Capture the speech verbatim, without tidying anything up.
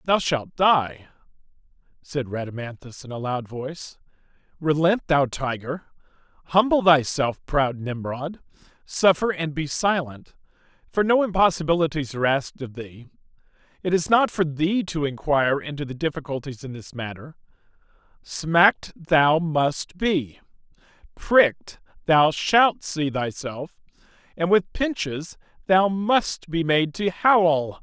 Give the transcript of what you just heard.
"Thou shalt die," said Rhadamanthus in a loud voice. "Relent, thou tiger. Humble thyself, proud Nimrod. Suffer and be silent, for no impossibilities are asked of thee. It is not for thee to inquire into the difficulties in this matter. Smacked thou must be. Pricked thou shalt see thyself, and with pinches thou must be made to howl.